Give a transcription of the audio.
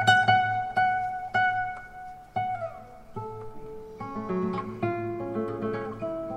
(no speech)